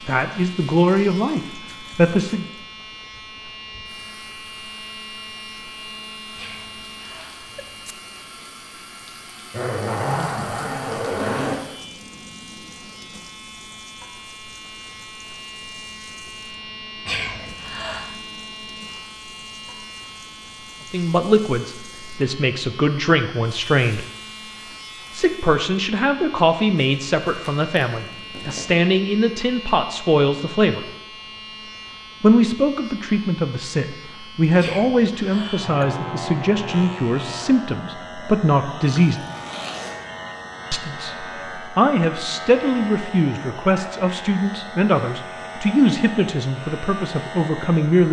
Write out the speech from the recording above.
That is the glory of life. Nothing but liquids. This makes a good drink when strained. Sick persons should have their coffee made separate from the family, as standing in the tin pot spoils the flavor. When we spoke of the treatment of the sick, we had always to emphasize that the suggestion cures symptoms, but not diseases. I have steadily refused requests of students and others to use hypnotism for the purpose of overcoming merely